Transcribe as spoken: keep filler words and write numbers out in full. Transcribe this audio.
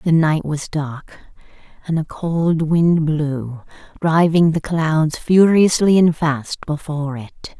The night was dark, and a cold wind blew, driving the clouds furiously and fast before it.